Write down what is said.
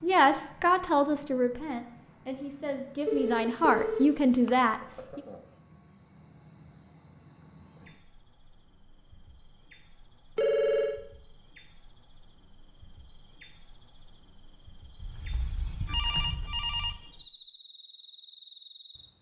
Yes, God tells us to repent, and he says, "Give me thine heart." You can do that.